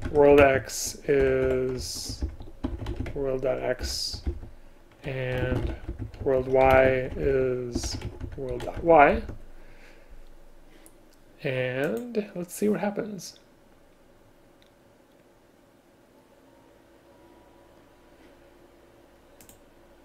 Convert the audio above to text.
world x is world.x, and world y is world.y. And let's see what happens.